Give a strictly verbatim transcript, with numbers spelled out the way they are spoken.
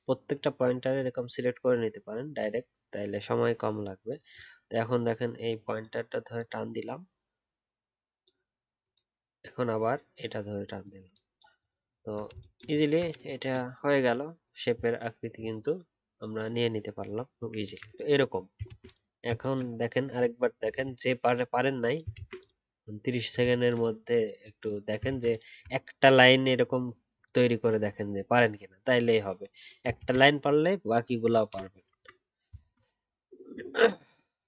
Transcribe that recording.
প্রত্যেকটা পয়েন্টার এরকম সিলেক্ট করে নিতে পারেন ডাইরেক্ট, তাইলে সময় কম লাগবে। তো এখন দেখেন এই পয়েন্টারটা ধরে টান দিলাম, এখন আবার এটা ধরে টান দিলাম, তো ইজিলি এটা হয়ে গেল। শেপের আকৃতি কিন্তু আমরা নিয়ে নিতে পারলাম খুব ইজিলি। তো এরকম এখন দেখেন আরেকবার দেখেন, যে পারে পারেন নাই তিরিশ সেকেন্ডের মধ্যে একটু দেখেন যে একটা লাইন এরকম তৈরি করে দেখেন যে পারেন কিনা, তাইলেই হবে। একটা লাইন পারলে বাকিগুলাও পারবেন।